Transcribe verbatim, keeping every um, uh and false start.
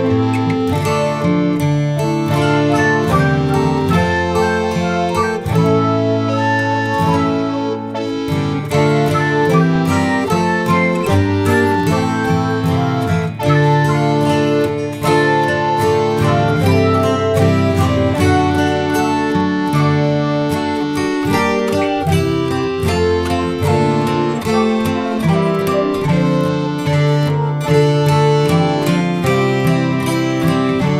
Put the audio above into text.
(no speech)